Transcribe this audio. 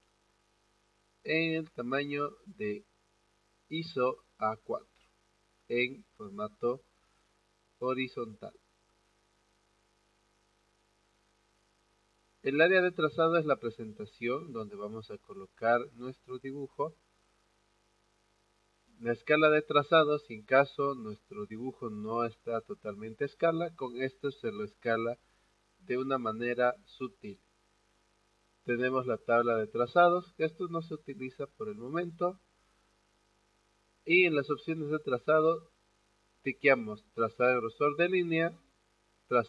en el tamaño de ISO A4 en formato horizontal. El área de trazado es la presentación, donde vamos a colocar nuestro dibujo. La escala de trazado, si en caso nuestro dibujo no está totalmente a escala, con esto se lo escala de una manera sutil. Tenemos la tabla de trazados, que esto no se utiliza por el momento. Y en las opciones de trazado, tiqueamos trazar el grosor de línea,